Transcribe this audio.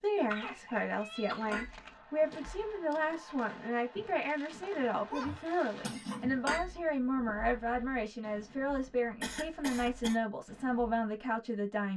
There, that's good. I'll see at length. We have examined the last one, and I think I understand it all pretty thoroughly. An involuntary murmur of admiration as Fearless bearing is safe from the knights and nobles assembled round the couch of the dying